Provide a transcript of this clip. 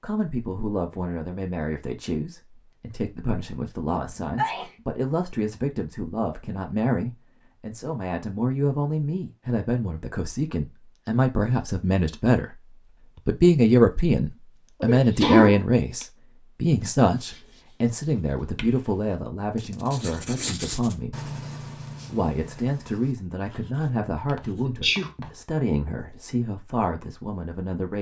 Common people who love one another may marry if they choose, and take the punishment which the law assigns; but illustrious victims who love cannot marry, and so, my Atam or, you have only me. Had I been one of the Kosekin, I might perhaps have managed better; but being a European, a man of the Aryan race, being such, and sitting there with the beautiful Layelah lavishing all her affections upon me, why, it stands to reason that I could not have the heart to wound her, studying her to see how far this woman of another race